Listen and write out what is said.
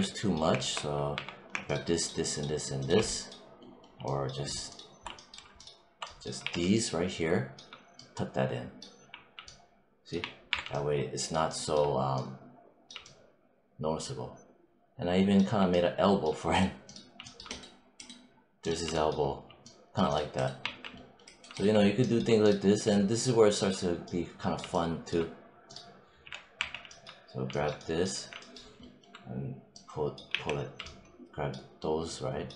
too much, so I've got this, and this, or just these right here. Tuck that in. See, that way it's not so noticeable. And I even kind of made an elbow for him. There's his elbow, kind of like that. So you know, you could do things like this, and this is where it starts to be kind of fun too. So grab this and pull it, grab those, right?